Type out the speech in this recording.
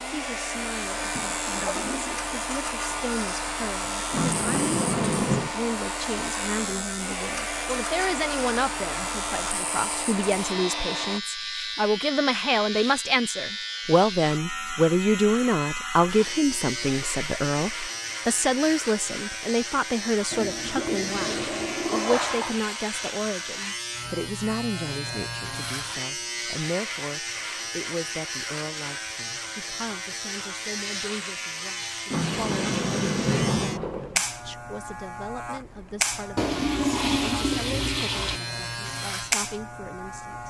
Caesar smiled at his lip of stone was curling. His eyes rolled like chains round and round the world. Well, if there is anyone up there, replied Pencroft, who began to lose patience, I will give them a hail, and they must answer. Well then, whether you do or not, I'll give him something, said the Earl. The settlers listened, and they thought they heard a sort of chuckling laugh, of which they could not guess the origin. But it was not in Johnny's nature to do so, and therefore it was that the Earl liked him. Because the sands are so more dangerous and rough than swallowing which was the development of this part of the land, which the settlers took it stopping for an instant.